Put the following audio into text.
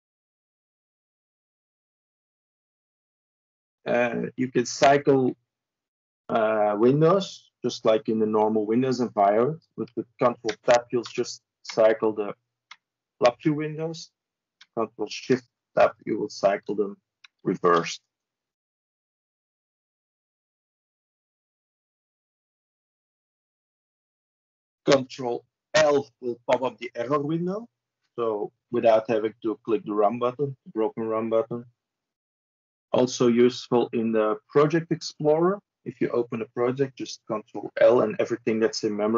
You could cycle windows just like in the normal Windows environment. With the Control Tab, you'll just cycle the flop two windows. Control Shift Tab, you will cycle them reversed. Control L will pop up the error window, so without having to click the run button, the broken run button. Also useful in the Project Explorer. If you open a project, just Control L and everything that's in memory